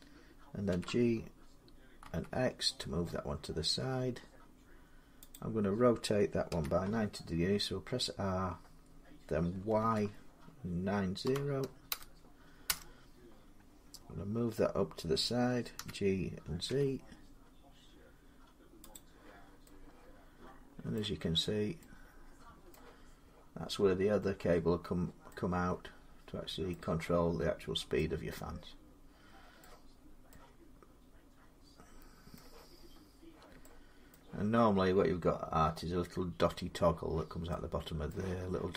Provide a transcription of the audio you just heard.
and then G and X to move that one to the side. I'm going to rotate that one by 90 degrees, so we'll press R, then Y 90. I'm going to move that up to the side, G and Z, and as you can see, that's where the other cable will come out to actually control the actual speed of your fans. And normally what you've got at is a little dotty toggle that comes out the bottom of the little